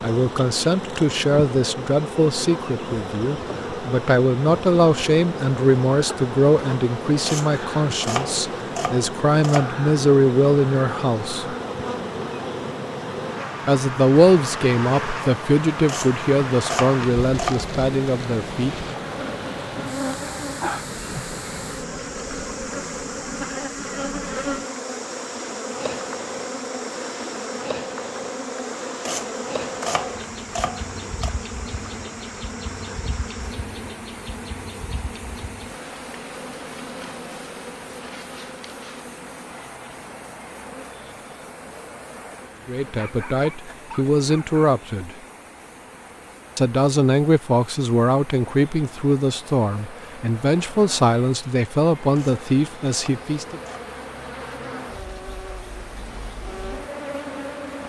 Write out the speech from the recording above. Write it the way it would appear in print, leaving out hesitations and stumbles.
I will consent to share this dreadful secret with you, but I will not allow shame and remorse to grow and increase in my conscience, as crime and misery will in your house." As the wolves came up, the fugitive could hear the strong, relentless padding of their feet. Great appetite, he was interrupted. A dozen angry foxes were out and creeping through the storm. In vengeful silence they fell upon the thief as he feasted.